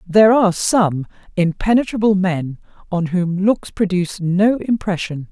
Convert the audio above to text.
There are some impenetrable men on whom looks produce no impression.